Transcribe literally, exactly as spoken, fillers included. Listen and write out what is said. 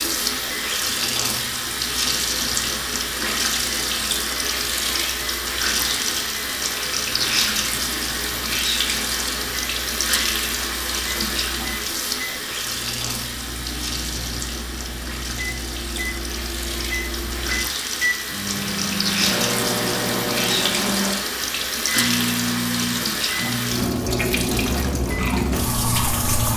(no speech)